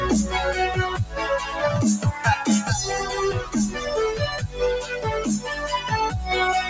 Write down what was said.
(no speech)